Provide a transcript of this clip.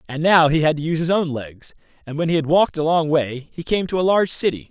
And now he had to use his own legs, and when he had walked a long way, he came to a large city.